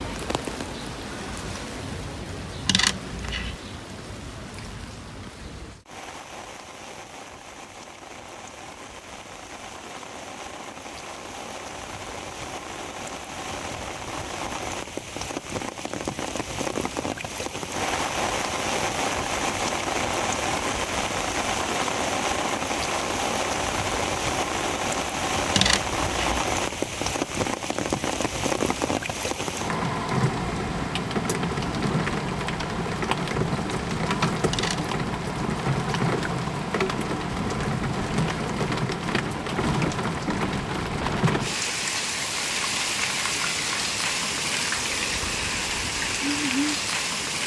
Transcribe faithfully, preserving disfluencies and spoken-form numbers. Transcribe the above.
(no speech)